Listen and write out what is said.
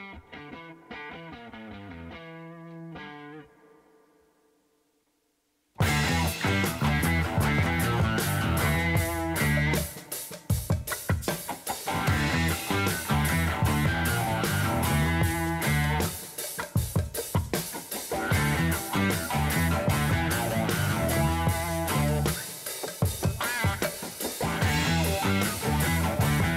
(no speech)